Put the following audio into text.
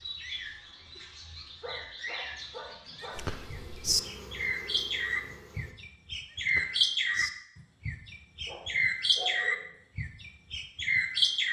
(no speech)